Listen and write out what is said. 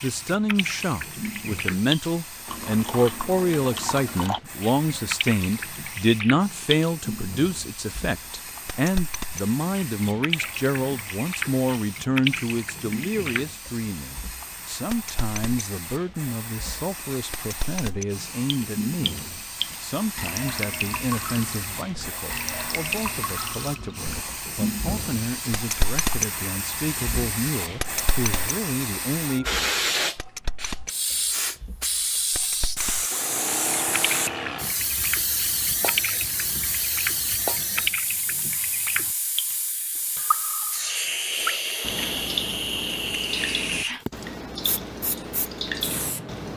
The stunning shock with the mental and corporeal excitement long sustained did not fail to produce its effect, and the mind of Maurice Gerald once more returned to its delirious dreaming. Sometimes the burden of this sulphurous profanity is aimed at me, sometimes at the inoffensive bicycle, or both of us collectively, but oftener is it directed at the unspeakable mule, who is really the only